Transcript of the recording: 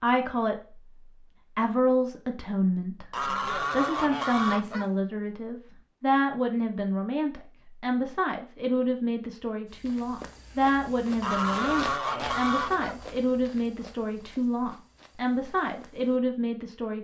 I call it Averil's Atonement. Doesn't that sound nice and alliterative? That wouldn't have been romantic. And besides, it would have made the story too long. And besides, it would have made the story too long.